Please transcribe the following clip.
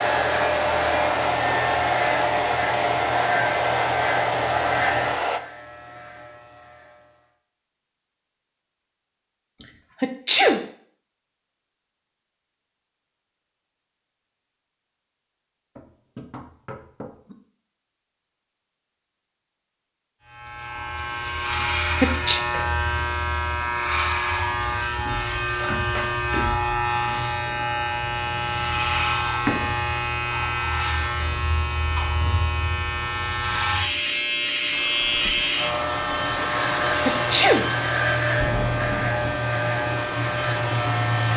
Achoo! Achoo!